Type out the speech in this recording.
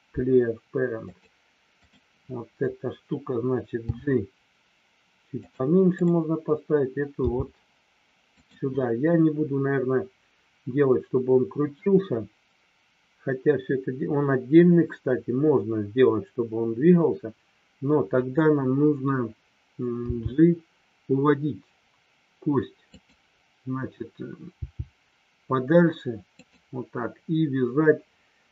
clear parent. Вот эта штука, значит, G чуть поменьше можно поставить. Эту вот сюда. Я не буду, наверное, делать, чтобы он крутился. Хотя все это он отдельный, кстати, можно сделать, чтобы он двигался. Но тогда нам нужно G уводить кость. Значит, подальше. Вот так. И вязать